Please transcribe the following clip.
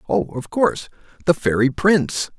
Oh, of course, the fairy prince.